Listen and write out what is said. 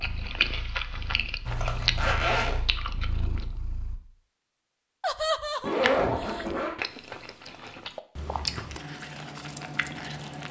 (no speech)